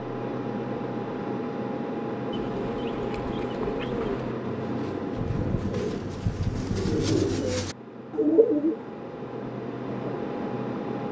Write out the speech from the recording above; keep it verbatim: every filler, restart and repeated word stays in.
(no speech)